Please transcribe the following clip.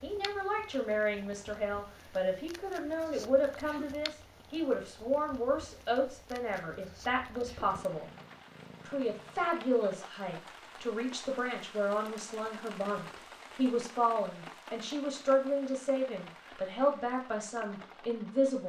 He never liked her marrying Mr. Hale, but if he could have known it would have come to this, he would have sworn worse oaths than ever, if that was possible. To a fabulous height, to reach the branch whereon was slung her bonnet. He was falling, and she was struggling to save him, but held back by some invisible